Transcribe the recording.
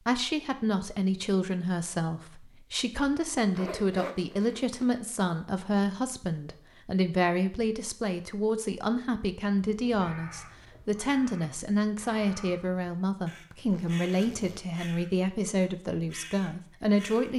As she had not any children herself, she condescended to adopt the illegitimate son of her husband, and invariably displayed towards the unhappy Candidianus the tenderness and anxiety of a real mother. Buckingham related to Henry the episode of the loose girth, and adroitly